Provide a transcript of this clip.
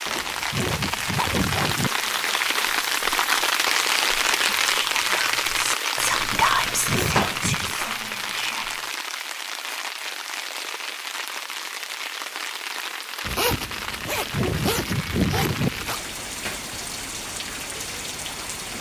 (no speech)